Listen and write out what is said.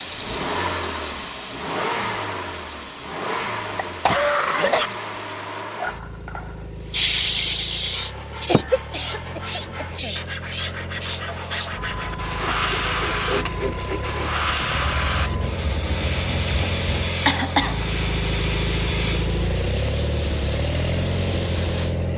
(no speech)